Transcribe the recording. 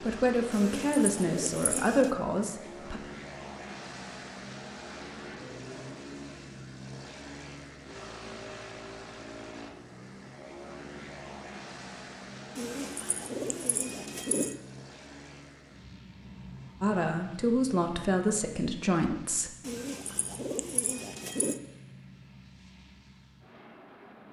But whether from carelessness or other cause, Ara, to whose lot fell the second joints.